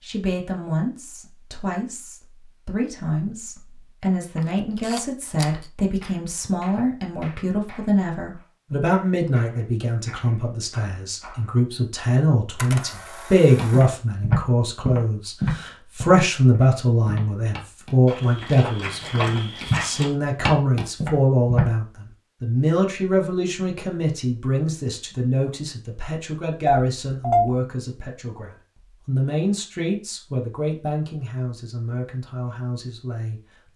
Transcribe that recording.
She bathed them once, twice, 3 times, and as the nightingales had said, they became smaller and more beautiful than ever. At about midnight they began to clump up the stairs in groups of 10 or 20. Big, rough men in coarse clothes, fresh from the battle line where they had fought like devils for a week, seeing their comrades fall all about them. The Military Revolutionary Committee brings this to the notice of the Petrograd garrison and the workers of Petrograd. On the main streets, where the great banking houses and mercantile houses lay,